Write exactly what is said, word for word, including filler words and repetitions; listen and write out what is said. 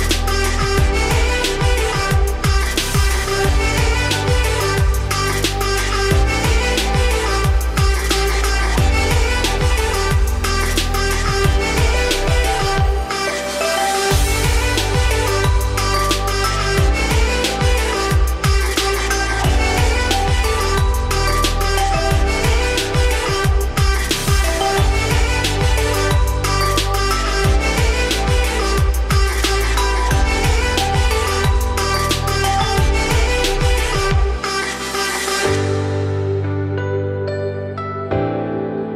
(no speech)